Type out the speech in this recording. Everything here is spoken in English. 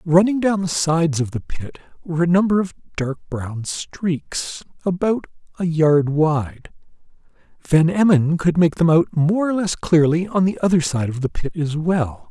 Running down the sides of the pit were a number of dark brown streaks, about a yard wide. Van Emmon could make them out more or less clearly on the other side of the pit as well.